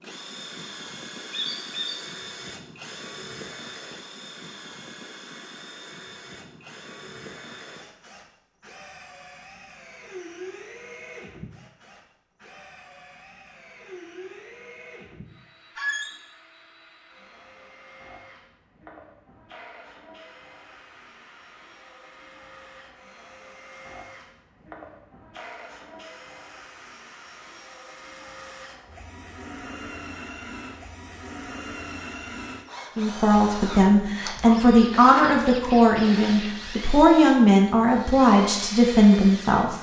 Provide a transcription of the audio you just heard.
Quarrels with them, and for the honor of the corps even, the poor young men are obliged to defend themselves.